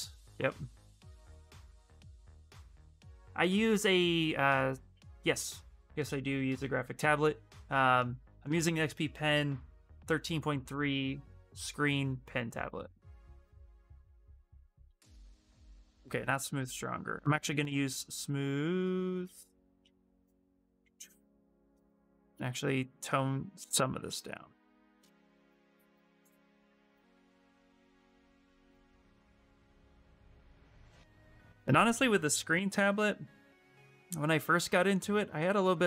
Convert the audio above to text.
Yep. I use a, yes, I do use a graphic tablet. I'm using an XP Pen 13.3 screen pen tablet. Okay, not Smooth Stronger. I'm actually going to use Smooth. Actually, tone some of this down. And honestly, with the screen tablet, when I first got into it, I had a little bit